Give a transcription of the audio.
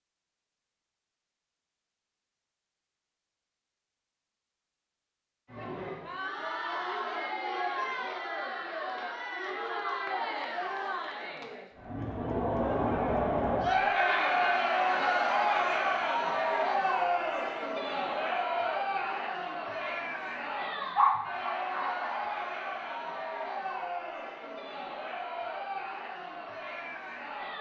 (no speech)